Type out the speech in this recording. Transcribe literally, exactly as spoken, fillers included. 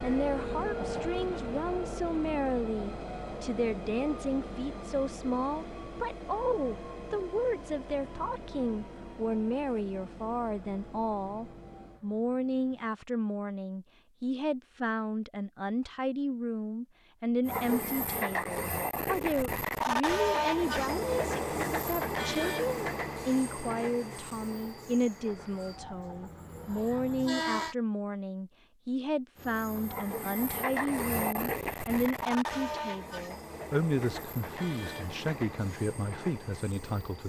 and their harp strings rung so merrily, to their dancing feet so small. But oh, the words of their talking were merrier far than all. Morning after morning, he had found an untidy room and an empty table. "Are there really any brownies except children?" inquired Tommy in a dismal tone. Morning after morning, he had found an untidy room and an empty table. "Only this confused and shaggy country at my feet has any title to